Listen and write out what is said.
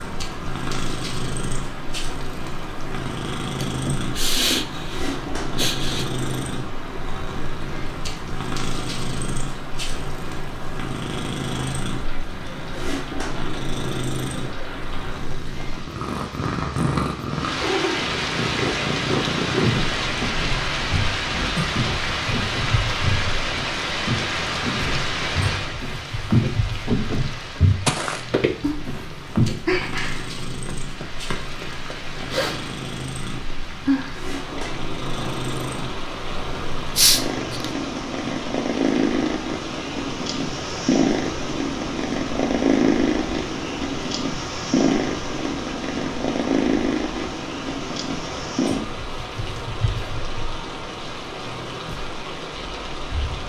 (no speech)